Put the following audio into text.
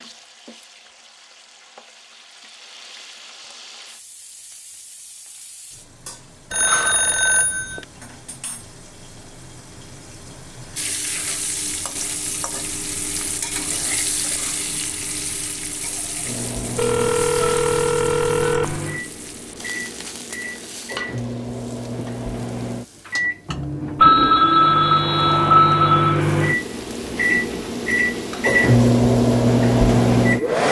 (no speech)